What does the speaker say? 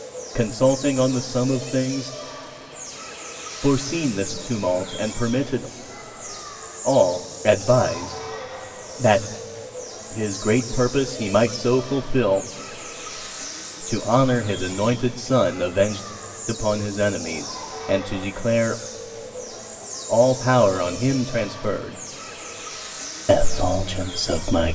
Consulting on the sum of things, foreseen this tumult, and permitted all advise that his great purpose he might so fulfill, to honor his anointed Son avenged upon his enemies, and to declare all power on him transferred. Effulgence of my